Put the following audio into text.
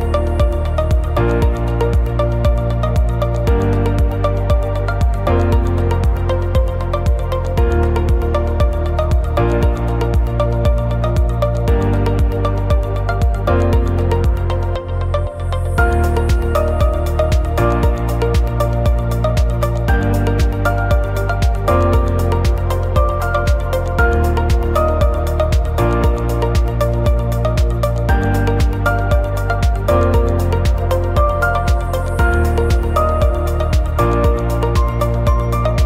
(no speech)